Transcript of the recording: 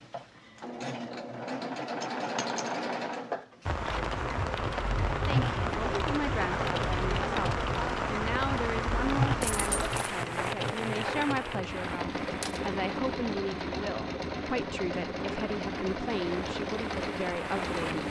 My pleasure about, as I hope and believe you will. Quite true that if Hetty had been plain, she would have looked very ugly in